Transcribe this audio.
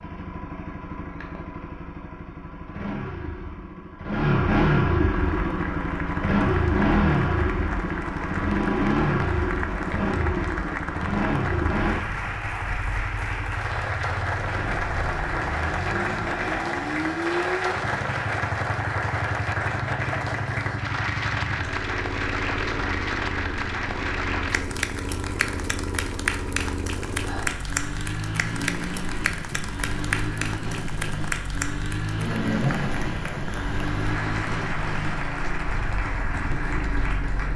(no speech)